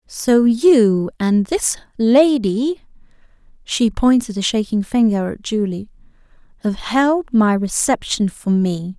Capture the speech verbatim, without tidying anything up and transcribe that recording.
So you and this lady," she pointed a shaking finger at Julie, "have held my reception for me.